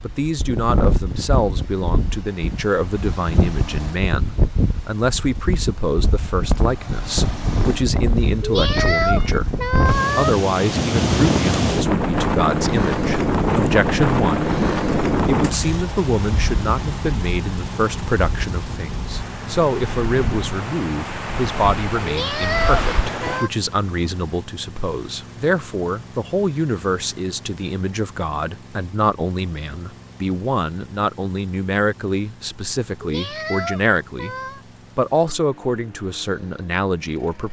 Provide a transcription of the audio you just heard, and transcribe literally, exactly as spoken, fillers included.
but these do not of themselves belong to the nature of the divine image in man, unless we presuppose the first likeness, which is in the intellectual nature. Otherwise, even brute animals would be to God's image. Objection one. It would seem that the woman should not have been made in the first production of things. So, if a rib was removed, his body remained imperfect, which is unreasonable to suppose. Therefore, the whole universe is to the image of God, and not only man. Be one, not only numerically, specifically, or generically, but also according to a certain analogy or proportion.